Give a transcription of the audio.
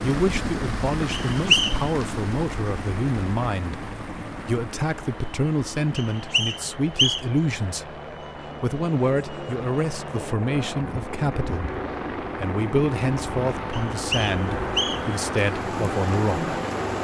You wish to abolish the most powerful motor of the human mind. You attack the paternal sentiment in its sweetest illusions. With one word, you arrest the formation of capital, and we build henceforth upon the sand instead of on the rock.